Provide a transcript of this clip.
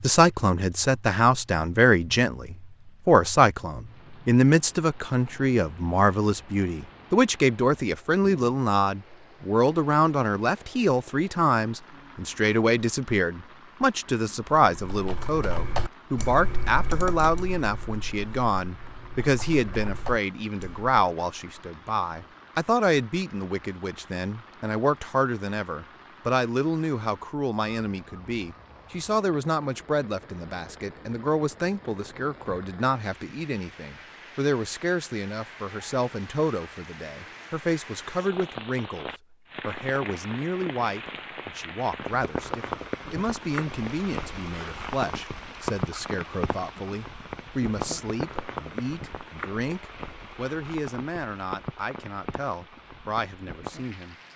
The cyclone had set the house down very gently, for a cyclone, in the midst of a country of marvelous beauty. The witch gave Dorothy a friendly little nod, whirled around on her left heel 3 times, and straightway disappeared, much to the surprise of little Toto, who barked after her loudly enough when she had gone, because he had been afraid even to growl while she stood by. I thought I had beaten the wicked witch then, and I worked harder than ever, but I little knew how cruel my enemy could be. She saw there was not much bread left in the basket, and the girl was thankful the Scarecrow did not have to eat anything, for there was scarcely enough for herself and Toto for the day. Her face was covered with wrinkles, her hair was nearly white, and she walked rather stiffly. "It must be inconvenient to be made of flesh," said the Scarecrow thoughtfully, "for you must sleep, and eat, and drink. Whether he is a man or not, I cannot tell, for I have never seen him."